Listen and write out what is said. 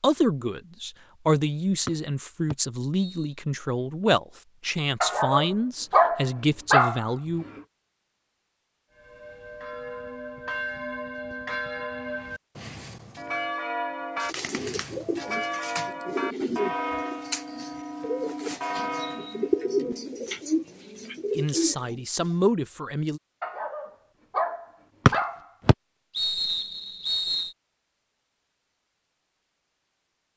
Other goods are the uses and fruits of legally controlled wealth. Chance finds as gifts of value. In society, some motive for emulation.